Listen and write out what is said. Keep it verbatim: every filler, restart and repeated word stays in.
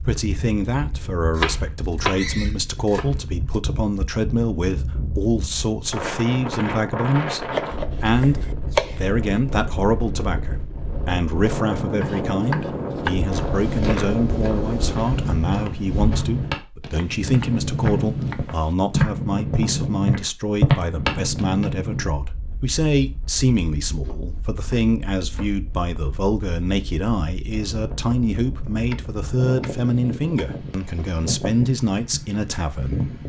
Pretty thing that for a respectable tradesman, Mister Caudle, to be put upon the treadmill with all sorts of thieves and vagabonds. And, there again, that horrible tobacco. And riffraff of every kind. He has broken his own poor wife's heart, and now he wants to. But don't you think it, Mister Caudle, I'll not have my peace of mind destroyed by the best man that ever trod. We say seemingly small, for the thing, as viewed by the vulgar naked eye, is a tiny hoop made for the third feminine finger, and can go and spend his nights in a tavern,